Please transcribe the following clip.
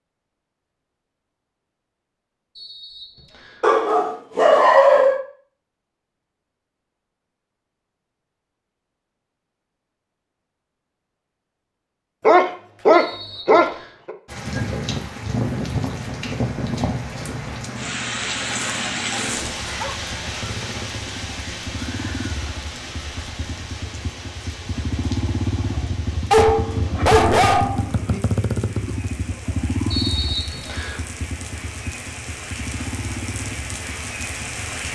(no speech)